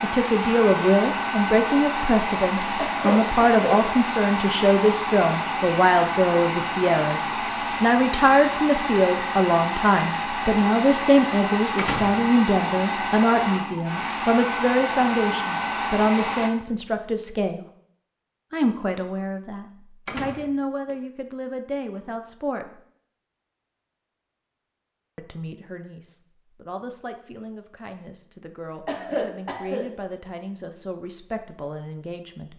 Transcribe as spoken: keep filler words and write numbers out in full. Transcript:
It took a deal of will and breaking of precedent on the part of all concerned to show this film, The Wild Girl of the Sierras, and I retired from the field a long time. But now this same Eggers is starting in Denver an art museum from its very foundations, but on the same constructive scale. I am quite aware of that, but I didn't know whether you could live a day without sport. To meet her niece, but all the slight feeling of kindness to the girl which had been created by the tidings of so respectable an engagement